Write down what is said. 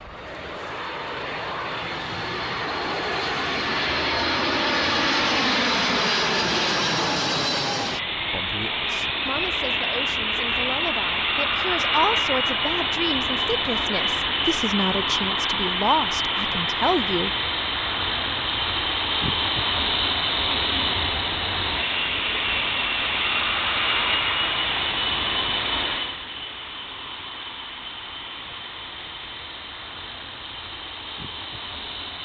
Mama says the ocean sings a lullaby that cures all sorts of bad dreams and sleeplessness. This is not a chance to be lost, I can tell you.